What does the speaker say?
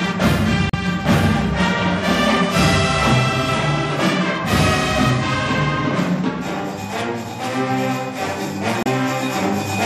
(no speech)